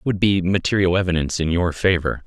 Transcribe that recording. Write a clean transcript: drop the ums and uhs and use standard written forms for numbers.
would be material evidence in your favor.